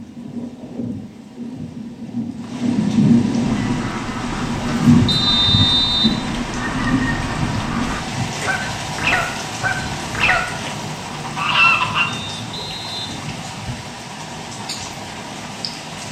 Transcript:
(no speech)